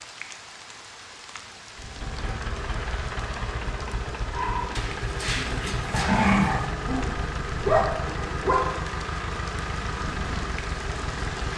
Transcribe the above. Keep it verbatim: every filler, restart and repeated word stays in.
(no speech)